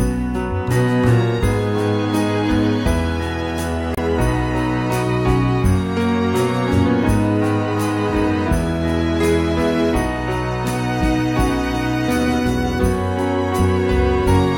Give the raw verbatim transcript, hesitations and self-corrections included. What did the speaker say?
(no speech)